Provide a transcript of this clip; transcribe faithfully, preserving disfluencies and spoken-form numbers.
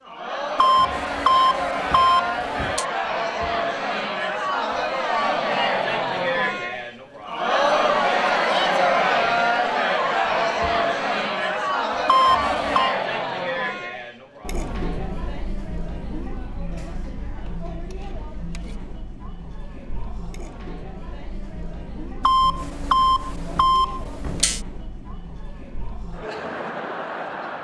(no speech)